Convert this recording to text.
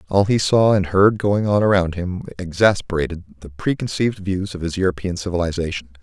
All he saw and heard going on around him exasperated the preconceived views of his European civilization.